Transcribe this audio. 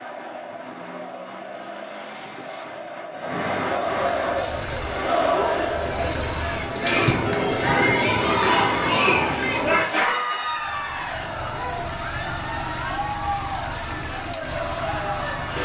(no speech)